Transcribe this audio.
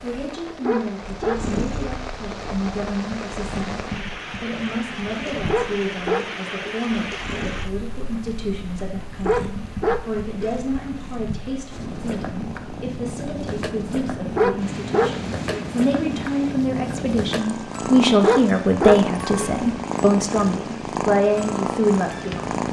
Creating identities may be in governmental society, but it must nevertheless be regarded as the foremost of the political institutions of that country, for if it does not imply a taste for freedom, it facilitates the use of free institutions. When they return from their expedition, we shall hear what they have to say. Going strongly, Brian, you soon must be.